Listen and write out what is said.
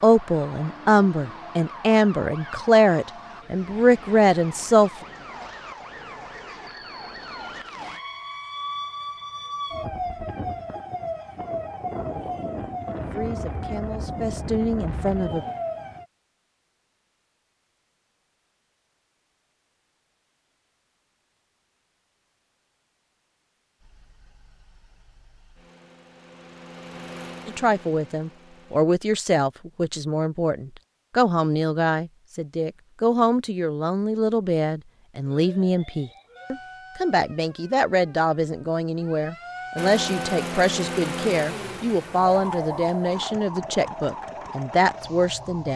opal and umber and amber and claret and brick red and sulphur. A frieze of camels festooning in front of a trifle with him, or with yourself, which is more important. Go home, Nilgai, said Dick. Go home to your lonely little bed and leave me in peace. Come back, Binky. That red daub isn't going anywhere. Unless you take precious good care, you will fall under the damnation of the checkbook, and that's worse than death.